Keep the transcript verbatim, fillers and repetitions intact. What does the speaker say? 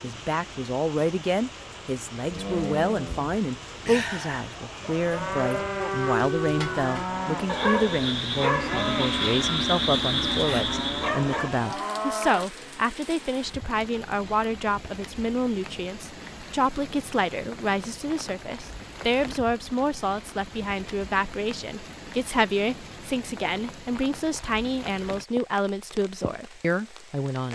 His back was all right again, his legs were well and fine, and both his eyes were clear and bright, and while the rain fell, looking through the rain, the boy saw the horse raise himself up on his forelegs and look about. So, after they finish depriving our water drop of its mineral nutrients, the droplet gets lighter, rises to the surface, there absorbs more salts left behind through evaporation, gets heavier, sinks again, and brings those tiny animals new elements to absorb. Here, I went on.